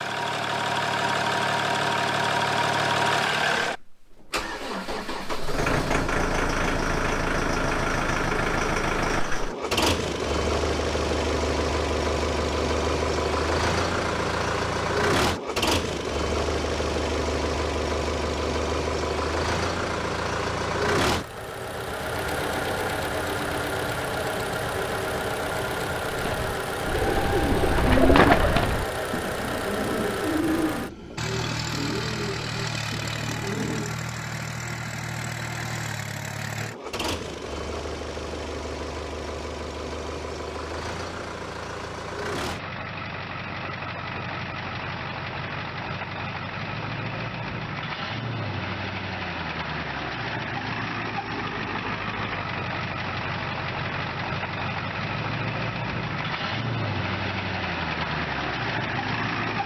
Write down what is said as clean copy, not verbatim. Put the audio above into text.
(no speech)